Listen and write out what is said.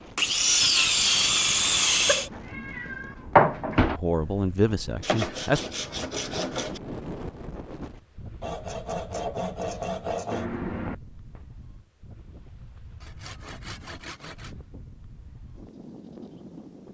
Horrible and vivisection.